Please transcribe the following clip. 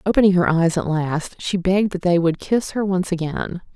Opening her eyes at last, she begged that they would kiss her once again.